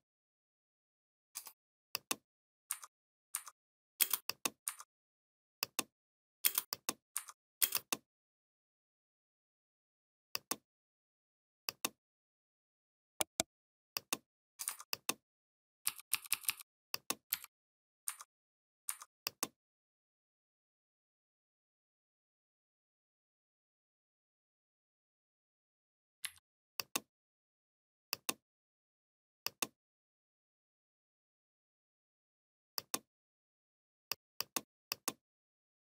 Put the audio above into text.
(no speech)